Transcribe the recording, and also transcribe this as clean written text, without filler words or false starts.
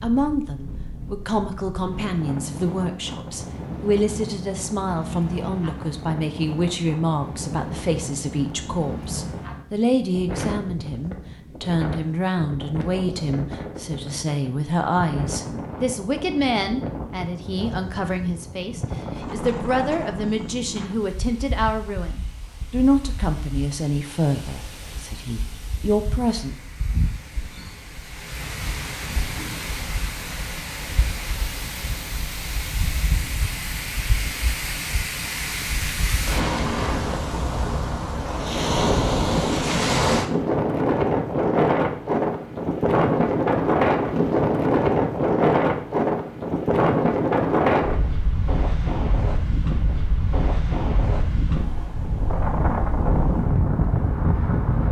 Among them were comical companions of the workshops, who elicited a smile from the onlookers by making witty remarks about the faces of each corpse. The lady examined him, turned him round and weighed him, so to say, with her eyes. "This wicked man," added he, uncovering his face, "is the brother of the magician who attempted our ruin." "Do not accompany us any further," said he. "Your present."